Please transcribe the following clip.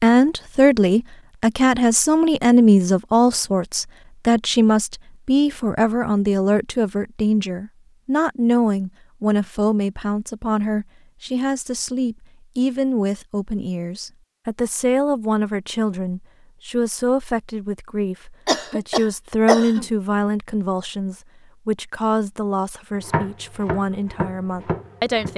And thirdly, a cat has so many enemies of all sorts that she must be forever on the alert to avert danger. Not knowing when a foe may pounce upon her, she has to sleep even with open ears. At the sale of one of her children, she was so affected with grief that she was thrown into violent convulsions, which caused the loss of her speech for 1 entire month. I don't think